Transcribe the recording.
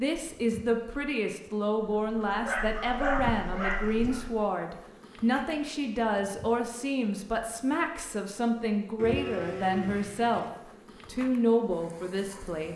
This is the prettiest low-born lass that ever ran on the green sward. Nothing she does or seems but smacks of something greater than herself, too noble for this place.